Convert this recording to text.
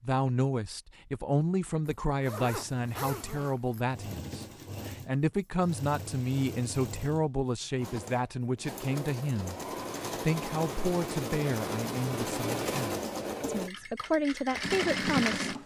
Thou knowest, if only from the cry of thy Son, how terrible that is. And if it comes not to me in so terrible a shape as that in which it came to him, think how poor to bear I am beside him. According to that favorite promise,